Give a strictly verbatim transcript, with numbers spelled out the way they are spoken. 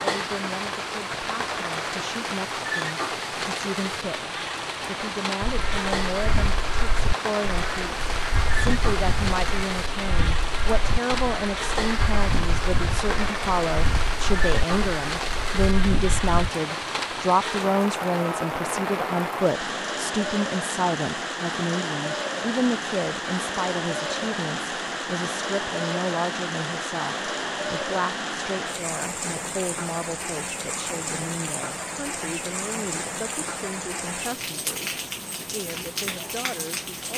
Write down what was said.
Then one of the kids asked him to shoot next to him to see them fit. If he demanded from them more than tricks of foreign feats, simply that he might be entertained, what terrible and extreme penalties would be certain to follow should they anger him. Then he dismounted, dropped the roan's reins, and proceeded on foot, stooping and silent like an Indian. Even the kid, in spite of his achievements, was a stripling no larger than himself, with black, straight hair and a cold marble face that showed the moon there. Countries are more needed, but the strangers and passengers, and if they have daughters,